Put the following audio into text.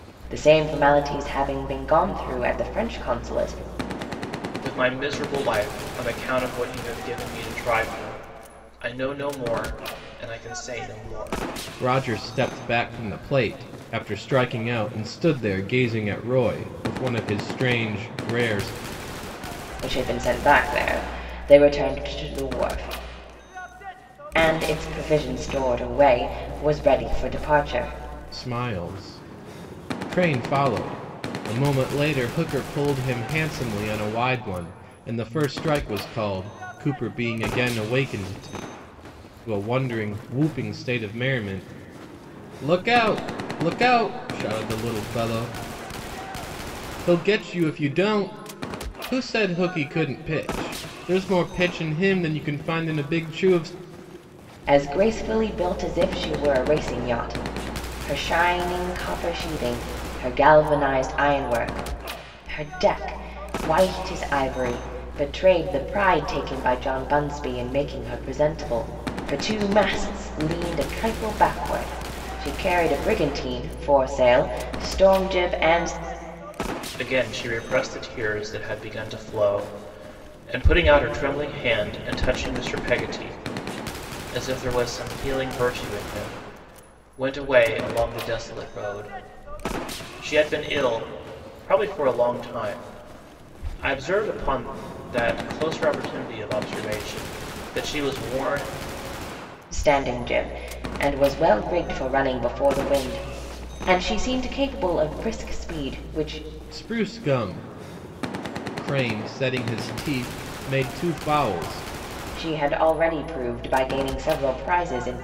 The same formalities having been gone through at the French consulate. With my miserable life, on account of what you have given me to try for, I know no more, and I can say no more. Roger stepped back from the plate after striking out and stood there gazing at Roy with one of his strange rares, which had been sent back there. They returned to the wharf, and its provisions stored away was ready for departure. Smiles. Crane followed. A moment later, Hooker pulled him handsomely on a wide one, and the first strike was called, Cooper being again awakened to a wondering, whooping state of merriment. "Look out! Look out!" shouted the little fellow. "He'll get you if you don't." Who said Hooky couldn't pitch? There's more pitch in him than you can find in a big chew of... As gracefully built as if she were a racing yacht, her shining copper sheathing, her galvanized ironwork, her deck, white as ivory, betrayed the pride taken by John Bunsby in making her presentable. Her two masts leaned a trifle backward. She carried a brigantine, foresail, storm jib, and... Again she repressed the tears that had begun to flow, and putting out her trembling hand and touching Mr. Peggotty, as if there was some healing virtue in him, went away along the desolate road. She had been ill, probably for a long time. I observed upon that closer opportunity of observation that she was worn, standing jib, and was well rigged for running before the wind, and she seemed capable of brisk speed, which... Spruce gum. Crane, setting his teeth, made 2 fouls. She had already proved by gaining several prizes in